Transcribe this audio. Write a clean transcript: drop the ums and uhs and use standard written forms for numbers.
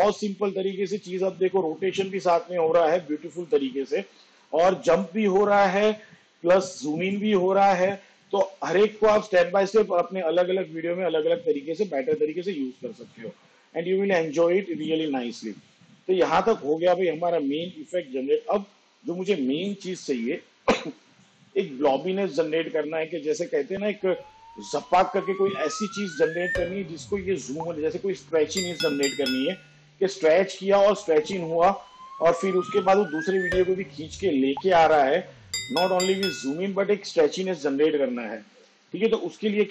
बहुत सिंपल तरीके से चीज अब देखो, रोटेशन भी साथ में हो रहा है ब्यूटीफुल तरीके से, और जंप भी हो रहा है प्लस जूम इन भी हो रहा है। तो हर एक को आप स्टेप बाय स्टेप अपने अलग अलग वीडियो में अलग अलग तरीके से बेटर तरीके से यूज कर सकते हो and you will enjoy it really nicely. तो यहाँ तक हो गया भाई हमारा मेन इफेक्ट जनरेट। अब जो मुझे मेन चीज चाहिए एक ब्लॉबीनेस जनरेट करना है, कि जैसे कहते हैं ना एक जपाक करके कोई ऐसी चीज जनरेट करनी है जिसको ये जूम, जैसे कोई स्ट्रेचिंग जनरेट करनी है कि स्ट्रेच किया और स्ट्रेचिंग हुआ और फिर उसके बाद वो दूसरे वीडियो को भी खींच के लेके आ रहा है, not only with zoom in but एक स्ट्रेचिंग जनरेट करना है। ठीक है, तो उसके लिए